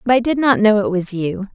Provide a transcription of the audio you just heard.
but I did not know it was you.